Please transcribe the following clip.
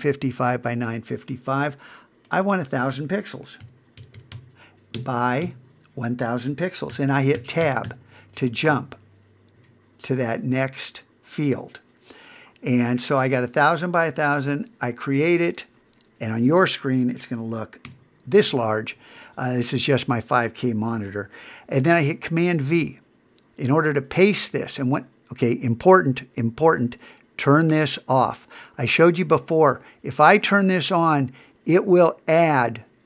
955 by 955. I want 1,000 pixels by 1,000 pixels. And I hit Tab to jump to that next field. And so I got 1,000 by 1,000. I create it. And on your screen, it's going to look this large. This is just my 5K monitor. And then I hit Command V in order to paste this. And what, okay, important, turn this off. I showed you before, if I turn this on, it will add